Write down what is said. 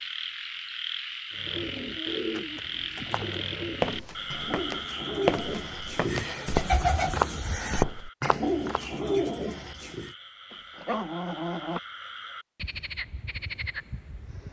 (no speech)